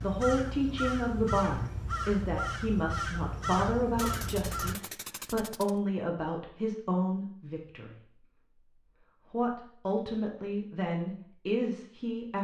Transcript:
The whole teaching of Le Baron is that he must not bother about justice, but only about his own victory. What ultimately, then, is he